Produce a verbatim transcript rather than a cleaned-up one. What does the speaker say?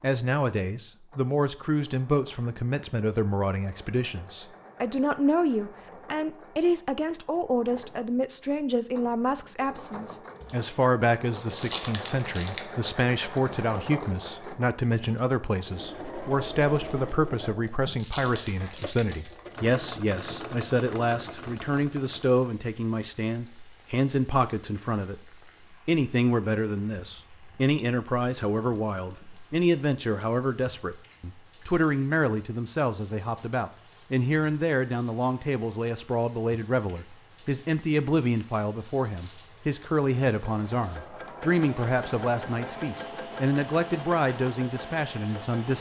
as nowadays, the Moors cruised in boats from the commencement of their marauding expeditions. I do not know you, and it is against all orders to admit strangers in La Masque's absence. As far back as the sixteenth century, the Spanish forts at Alhucemas, not to mention other places, were established for the purpose of repressing piracy in its vicinity. Yes, yes, I said at last, returning to the stove and taking my stand, hands in pockets in front of it. Anything were better than this. Any enterprise, however wild, any adventure, however desperate, twittering merrily to themselves as they hopped about. And here and there down the long tables lay a sprawled belated reveler, his empty oblivion file before him, his curly head upon his arm, dreaming perhaps of last night's feast, and a neglected bride dozing dispassionate in some distant